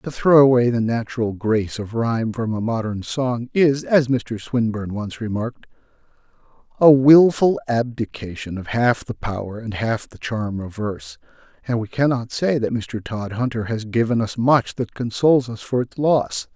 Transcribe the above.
To throw away the natural grace of rhyme from a modern song is, as Mr. Swinburne once remarked, a willful abdication of half the power and half the charm of verse, and we cannot say that Mr. Todhunter has given us much that consoles us for its loss.